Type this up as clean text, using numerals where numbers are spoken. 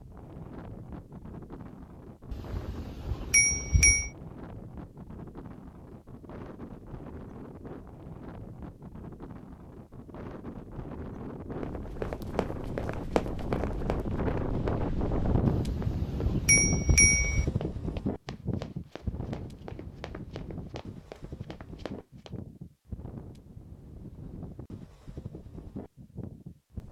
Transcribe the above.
(no speech)